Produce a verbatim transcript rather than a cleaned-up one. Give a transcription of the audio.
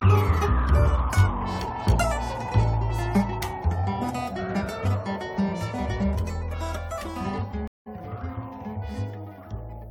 (no speech)